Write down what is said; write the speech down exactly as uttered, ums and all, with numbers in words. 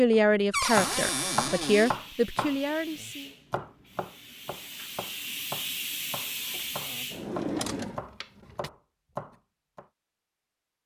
peculiarity of character, but here the peculiarity seems...